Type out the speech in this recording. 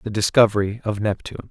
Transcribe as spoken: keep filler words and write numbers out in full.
the discovery of Neptune.